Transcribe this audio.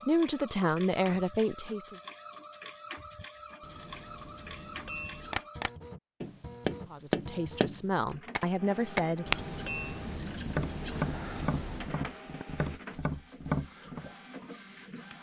Nearer to the town, the air had a faint taste of positive taste or smell. I have never said